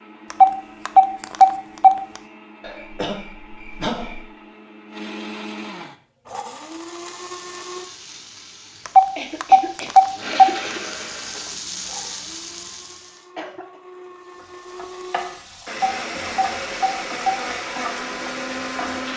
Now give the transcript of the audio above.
(no speech)